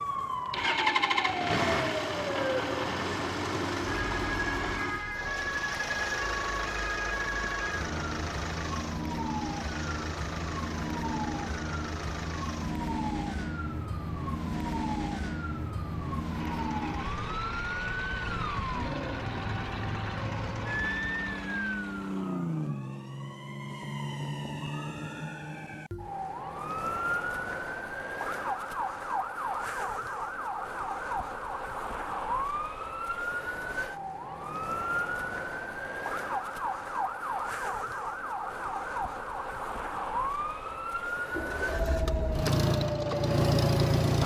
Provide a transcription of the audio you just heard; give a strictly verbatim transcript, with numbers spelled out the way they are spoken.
(no speech)